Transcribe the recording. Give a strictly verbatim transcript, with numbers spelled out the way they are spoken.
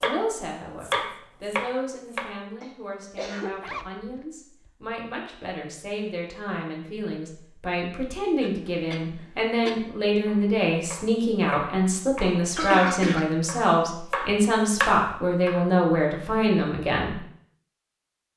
Will said, however, that those in the family who are standing out for onions might much better save their time and feelings by pretending to give in and then, later in the day, sneaking out and slipping the sprouts in by themselves in some spot where they will know where to find them again.